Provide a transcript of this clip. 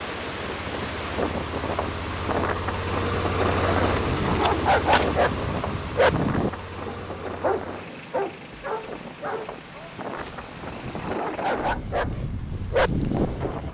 (no speech)